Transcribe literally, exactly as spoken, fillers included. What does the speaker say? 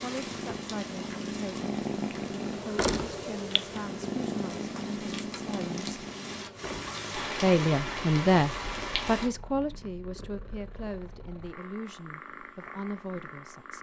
College subsidised education so East Germans found scrutinised against stones. Failure came there, but his quality was to appear clothed in the illusion of unavoidable success.